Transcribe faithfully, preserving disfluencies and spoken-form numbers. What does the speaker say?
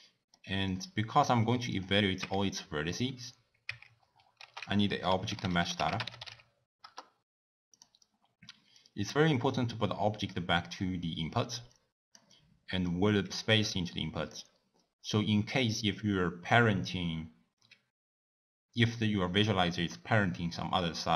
And because I'm going to evaluate all its vertices, I need the object mesh data. It's very important to put the object back to the input and warp space into the input. So in case if you're parenting, if the, your visualizer is parenting some other stuff,